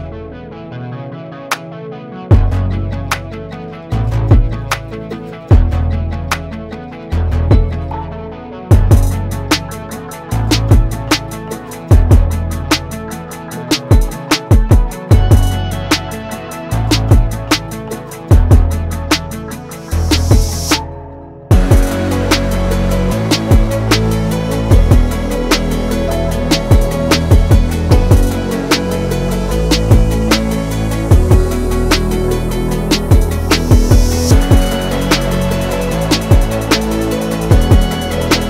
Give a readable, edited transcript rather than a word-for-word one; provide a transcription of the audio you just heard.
(no speech)